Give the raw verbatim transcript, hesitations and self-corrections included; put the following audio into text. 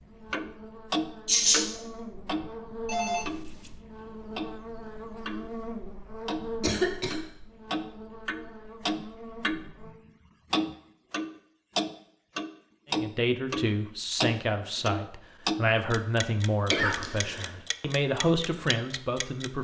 A date or two sank out of sight, and I have heard nothing more of her professionally. He made a host of friends, both in the